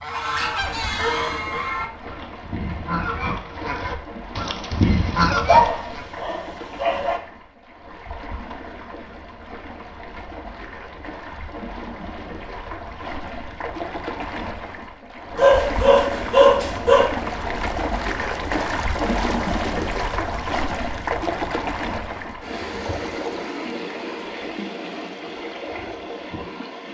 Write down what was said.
(no speech)